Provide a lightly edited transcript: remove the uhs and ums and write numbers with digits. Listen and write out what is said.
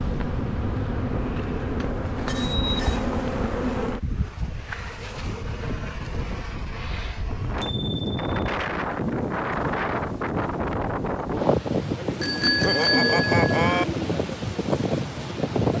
(no speech)